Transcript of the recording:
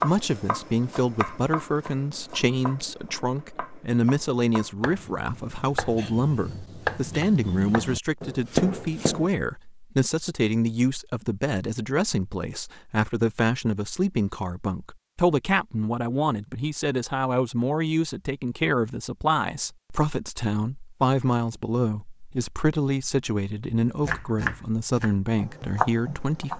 much of this being filled with butter firkins, chains, a trunk, and a miscellaneous riffraff of household lumber. The standing room was restricted to 2 feet square, necessitating the use of the bed as a dressing place after the fashion of a sleeping car bunk. Told the captain what I wanted, but he said as how I was more use at taking care of the supplies. Prophetstown, 5 miles below, is prettily situated in an oak grove on the southern bank and are here 24